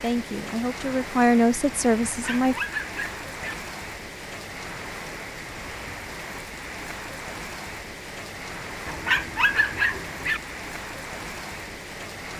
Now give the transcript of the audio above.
Thank you. I hope to require no such services of my...